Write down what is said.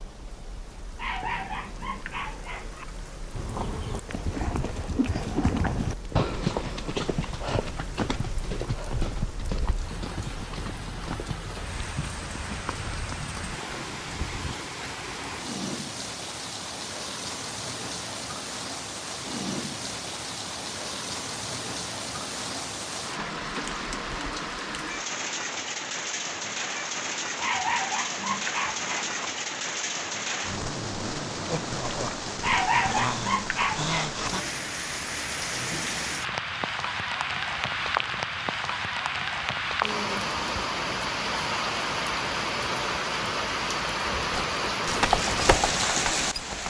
(no speech)